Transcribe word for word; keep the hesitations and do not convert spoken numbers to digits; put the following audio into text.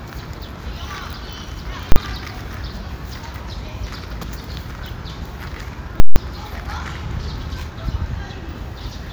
(no speech)